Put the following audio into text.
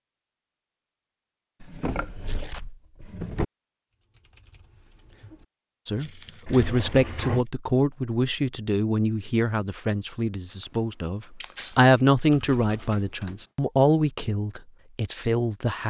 Sir, with respect to what the court would wish you to do when you hear how the French fleet is disposed of, I have nothing to write by the trans. All we killed, it filled the house.